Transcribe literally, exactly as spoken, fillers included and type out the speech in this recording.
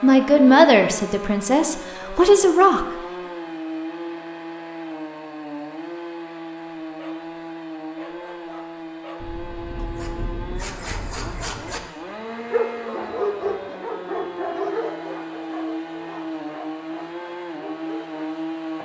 "My good mother," said the Princess, "what is a rock?"